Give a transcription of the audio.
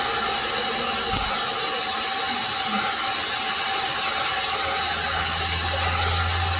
(no speech)